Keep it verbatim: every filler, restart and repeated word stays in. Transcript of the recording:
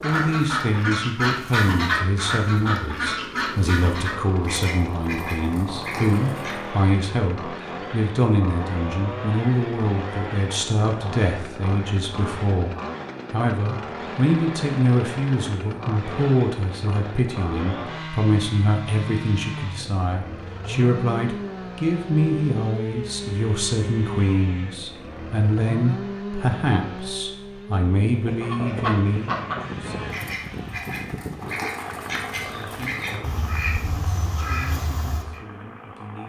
All these things he brought home to his seven mothers, as he loved to call the seven blind queens, who, by his help, lived on in their dungeon when all the world thought they had starved to death ages before. However, when he would take no refusal but implored her to have pity on him, promising her everything she could desire, she replied, "Give me the eyes of your seven queens, and then, perhaps, I may believe in me."